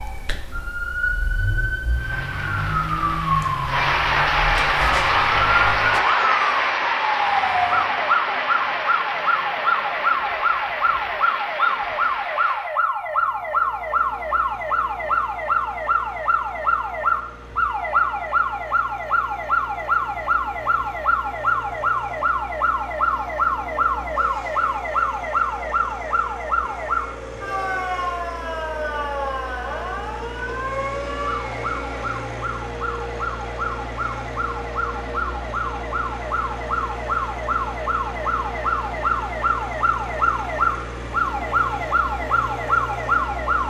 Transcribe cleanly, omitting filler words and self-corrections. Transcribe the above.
(no speech)